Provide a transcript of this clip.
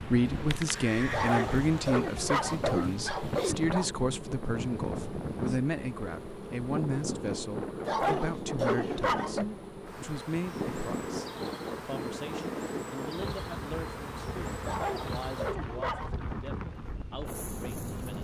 Reed, with his gang and a brigantine of 60 tons, steered his course for the Persian Gulf, where they met a grab, a one-mast vessel of about 200 tons, which was made a prize. Conversation, and Belinda had learned from experience that the lives of the out of the range of